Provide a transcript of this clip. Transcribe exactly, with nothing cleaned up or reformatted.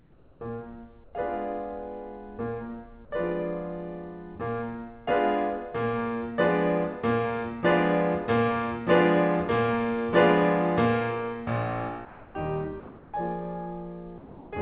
(no speech)